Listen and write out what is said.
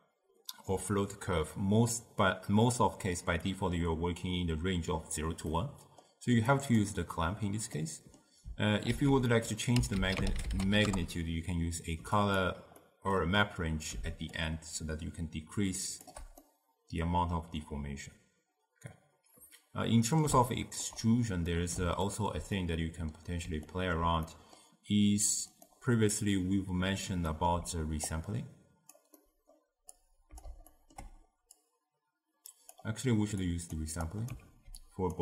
or float curve, most of case by default you are working in the range of 0 to 1. So you have to use the clamp in this case. If you would like to change the magnitude, you can use a color or a map range at the end so that you can decrease the amount of deformation. Okay. In terms of extrusion, there is also a thing that you can potentially play around. Is previously we've mentioned about resampling. Actually, we should use the resampling for